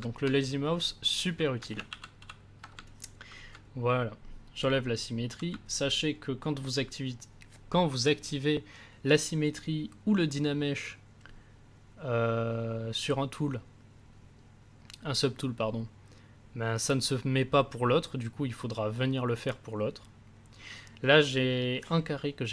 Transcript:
Donc le lazy mouse, super utile. Voilà, j'enlève la symétrie. Sachez que quand vous activez la symétrie ou le Dynamesh sur un subtool, pardon, ben, ça ne se met pas pour l'autre, du coup il faudra venir le faire pour l'autre. Là j'ai un carré que j'ai